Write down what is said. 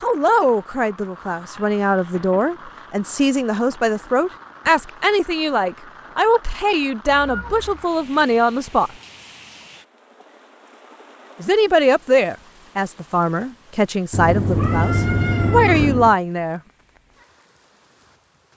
"Hullo!" cried Little Klaus, running out of the door, and seizing the host by the throat. "Ask anything you like. I will pay you down a bushelful of money on the spot." "Is anybody up there?" asked the farmer, catching sight of Little Klaus. "Why are you lying there?"